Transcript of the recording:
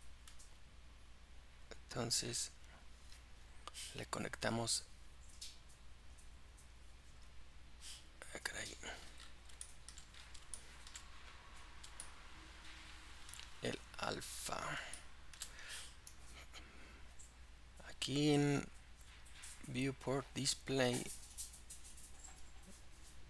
Entonces le conectamos. Caray. El alfa. Aquí en Viewport Display